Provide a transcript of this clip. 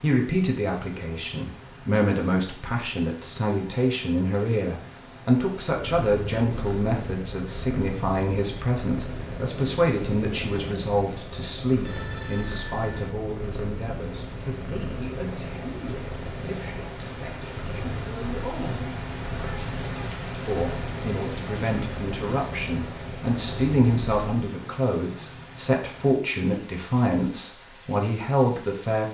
He repeated the application, murmured a most passionate salutation in her ear, and took such other gentle methods of signifying his presence as persuaded him that she was resolved to sleep in spite of all his endeavours. If he attended, or, in order to prevent interruption, and stealing himself under the clothes, set fortune at defiance, while he held the fair